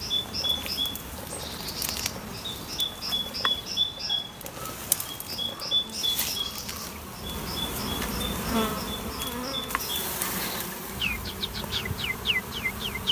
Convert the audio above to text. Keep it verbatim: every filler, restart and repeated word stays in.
(no speech)